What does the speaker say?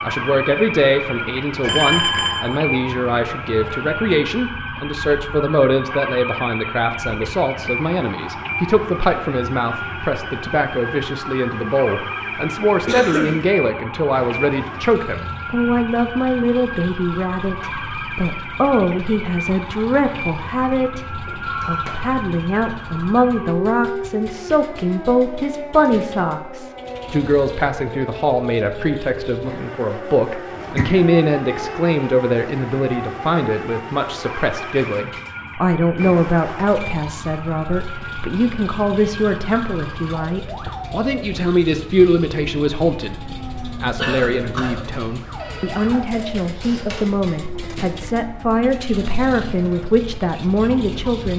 I should work every day from 8 until 1, and my leisure I should give to recreation and to search for the motives that lay behind the crafts and assaults of my enemies. He took the pipe from his mouth, pressed the tobacco viciously into the bowl, and swore steadily in Gaelic until I was ready to choke him. Oh, I love my little baby rabbit, but oh, he has a dreadful habit of paddling out among the rocks and soaking both his bunny socks. 2 girls passing through the hall made a pretext of looking for a book, and came in and exclaimed over their inability to find it with much suppressed giggling. I don't know about outcasts, said Robert, but you can call this your temple if you like. Why didn't you tell me this feudal imitation was haunted? Asked Larry in a grieved tone. The unintentional heat of the moment had set fire to the paraffin with which that morning the children